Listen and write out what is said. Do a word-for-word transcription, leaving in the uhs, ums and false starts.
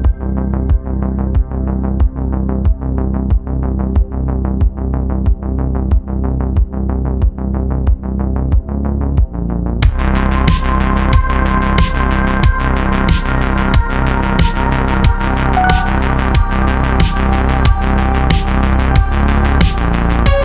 (no speech)